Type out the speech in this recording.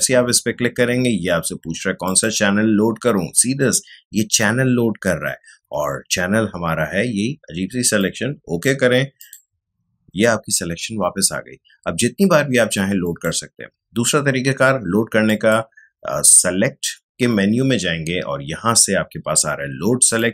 जैसे आप इस पे क्लिक करेंगे ये आपसे पूछ रहा है कौन सा चैनल लोड करूं। सी दिस, ये चैनल लोड कर रहा है और चैनल हमारा है ये अजीब सी सिलेक्शन। ओके करें, ये आपकी सिलेक्शन वापस आ गई। अब जितनी बार भी आप चाहें लोड कर सकते हैं। दूसरा तरीकेकार लोड करने का, सेलेक्ट के मेन्यू में जाएंगे और यहां से आपके पास आ रहा है लोड सेलेक्ट।